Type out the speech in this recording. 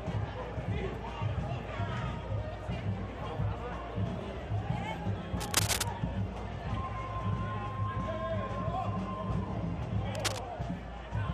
(no speech)